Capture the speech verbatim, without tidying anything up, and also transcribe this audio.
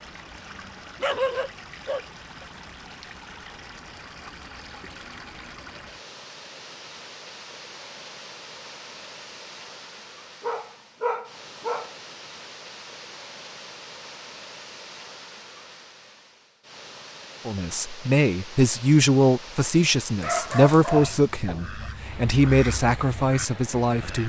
Nay, his usual facetiousness never forsook him, and he made a sacrifice of his life to